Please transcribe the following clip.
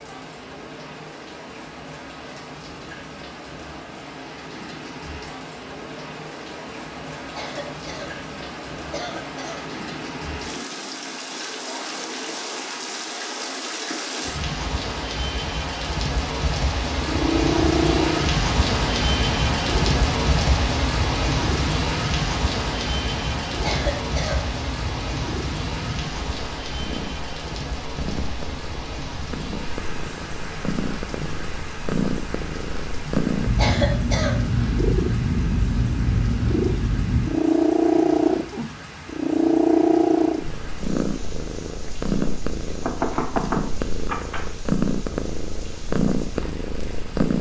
(no speech)